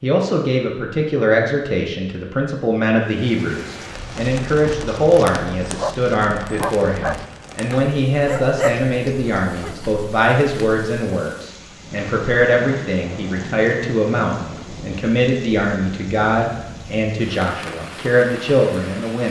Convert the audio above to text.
He also gave a particular exhortation to the principal men of the Hebrews, and encouraged the whole army as it stood armed before him. And when he had thus animated the armies, both by his words and works, and prepared everything, he retired to a mountain, and committed the army to God and to Joshua, care of the children and the women,